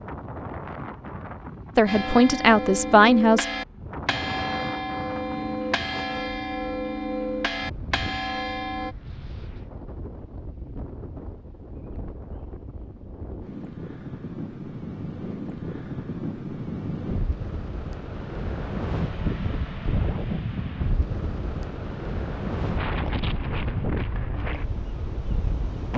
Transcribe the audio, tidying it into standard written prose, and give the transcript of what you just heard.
Father had pointed out this fine house.